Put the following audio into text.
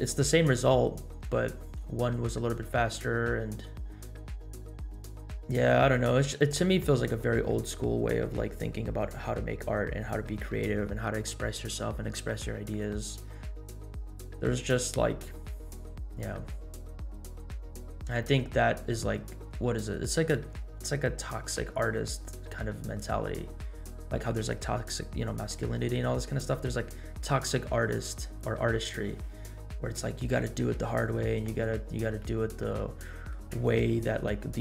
It's the same result, but one was a little bit faster, and yeah, I don't know. It to me feels like a very old school way of like thinking about how to make art and how to be creative and how to express yourself and express your ideas. There's just like, yeah, I think that is like, what is it? It's like a toxic artist kind of mentality, like how there's like toxic, you know, masculinity and all this kind of stuff. There's like toxic artist or artistry, where it's like you got to do it the hard way, and you gotta do it the way that like the